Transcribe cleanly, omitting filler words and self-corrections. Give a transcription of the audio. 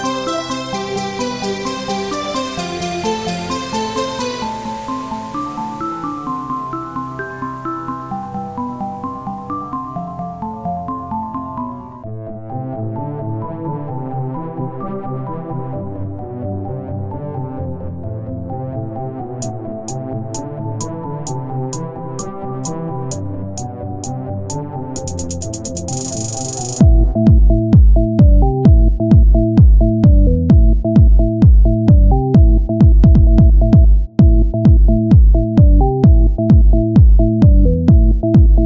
(no speech)